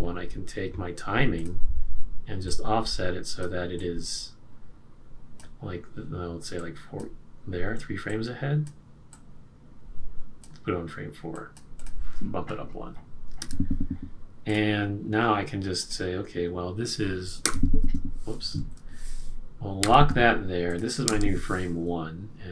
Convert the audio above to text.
one, I can take my timing and just offset it so that it is like, let's say like 3 frames ahead. Let's put it on frame 4, bump it up 1. And now I can just say, okay, well, this is, whoops, I'll lock that there. This is my new frame 1.